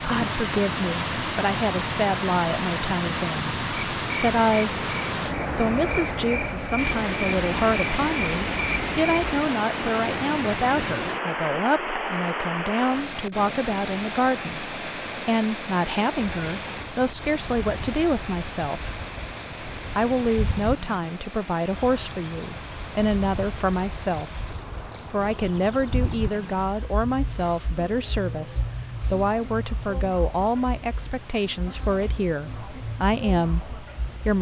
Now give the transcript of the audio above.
God forgive me, but I had a sad lie at my time's end. Said I, though Mrs. Jewkes is sometimes a little hard upon me, yet I know not where I am without her. I go up, and I come down to walk about in the garden, and, not having her, know scarcely what to do with myself. I will lose no time to provide a horse for you, and another for myself, for I can never do either God or myself better service, though I were to forego all my expectations for it here. I am